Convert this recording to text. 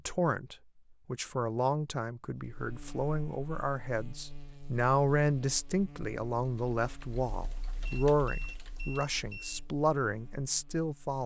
torrent, which for a long time could be heard flowing over our heads, now ran distinctly along the left wall, roaring, rushing, spluttering, and still falling.